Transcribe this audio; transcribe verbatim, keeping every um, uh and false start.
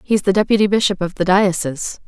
He's the deputy bishop of the diocese.